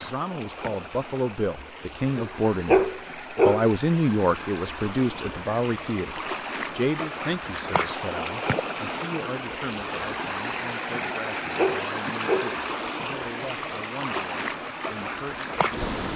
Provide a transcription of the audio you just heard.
drama was called Buffalo Bill, the King of Boarding. While I was in New York, it was produced at the Bowery Theater. J.D., thank you, sir, said I. I see you are determined that I shall not one photograph you while I am in the city. I wonder, in the first